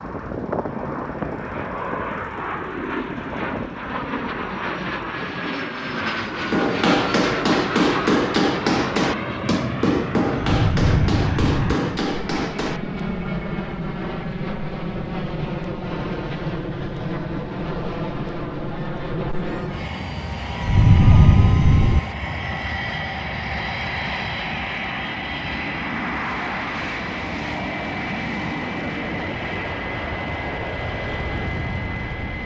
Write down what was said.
(no speech)